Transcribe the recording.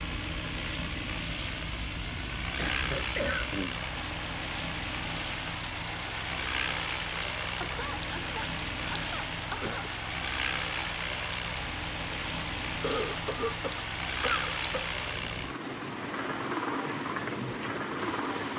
(no speech)